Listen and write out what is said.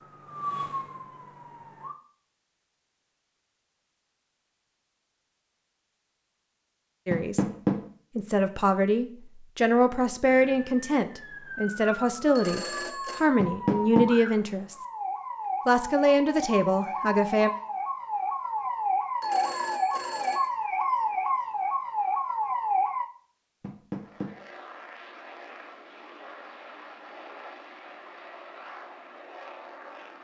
Instead of poverty, general prosperity and content. Instead of hostility, harmony and unity of interests. Laska lay under the table, Agafea.